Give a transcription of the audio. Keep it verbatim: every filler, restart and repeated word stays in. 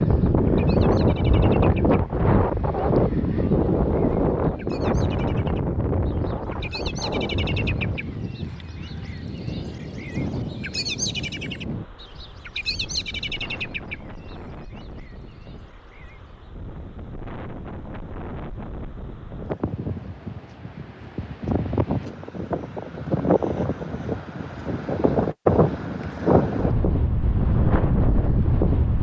(no speech)